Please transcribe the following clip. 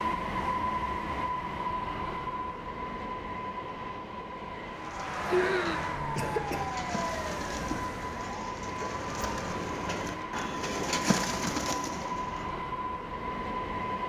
(no speech)